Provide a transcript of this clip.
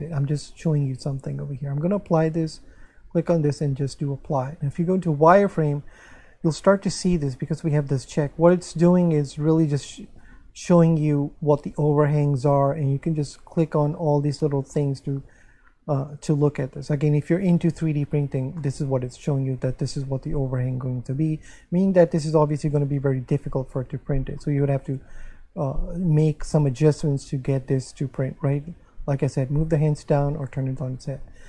I'm just showing you something over here. I'm going to apply this, click on this and just do apply. And if you go to wireframe, you'll start to see this because we have this check. What it's doing is really just showing you what the overhangs are, and you can just click on all these little things to look at this. Again, if you're into 3D printing, this is what it's showing you, that this is what the overhang going to be, meaning that this is obviously going to be very difficult for it to print it. So you would have to make some adjustments to get this to print, right? Like I said, move the hands down or turn it on its head.